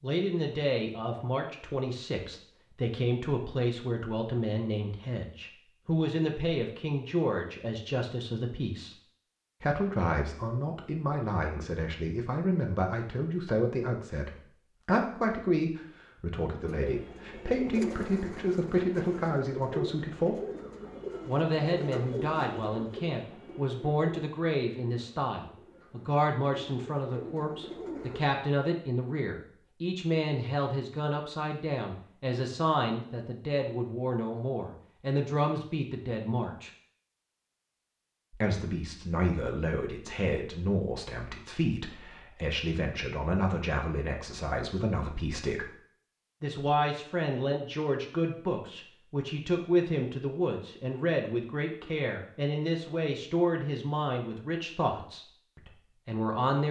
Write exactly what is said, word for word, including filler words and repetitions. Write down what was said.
Late in the day of March twenty-sixth, they came to a place where dwelt a man named Hedge, who was in the pay of King George as Justice of the Peace. "Cattle drives are not in my line," said Eshley. "If I remember, I told you so at the outset." "I quite agree," retorted the lady. "Painting pretty pictures of pretty little cows is what you're suited for." One of the headmen who died while in camp was borne to the grave in this style. A guard marched in front of the corpse, the captain of it in the rear. Each man held his gun upside down as a sign that the dead would war no more, and the drums beat the dead march. As the beast neither lowered its head nor stamped its feet, Eshley ventured on another javelin exercise with another pea-stick. This wise friend lent George good books, which he took with him to the woods and read with great care, and in this way stored his mind with rich thoughts, and were on their